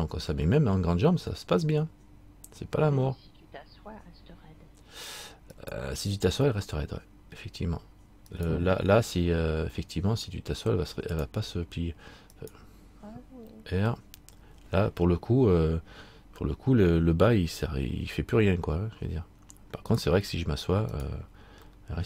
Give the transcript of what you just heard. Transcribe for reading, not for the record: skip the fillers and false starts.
Donc ça, mais même en grande jambe, ça se passe bien. C'est pas l'amour. Si tu t'assois, elle reste raide. Si tu t'assois, elle reste raide, ouais, effectivement. Là, si effectivement, si tu t'assois, elle va pas se plier. R. Là, pour le coup, le bas, il fait plus rien, quoi. Je veux dire. Par contre, c'est vrai que si je m'assois,